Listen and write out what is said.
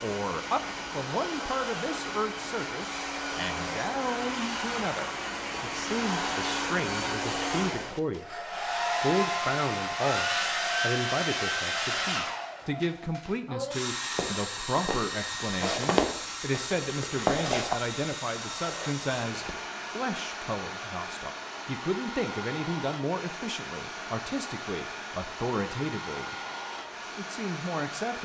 or up from one part of this Earth's surface and down to another. It seemed as strange as if Queen Victoria, gold crowned and all, had invited herself to tea. To give completeness to the proper explanation, it is said that Mr. Brandeis had identified the substance as flesh-colored nostoc. He couldn't think of anything done more efficiently, artistically, authoritatively. It seemed more acceptable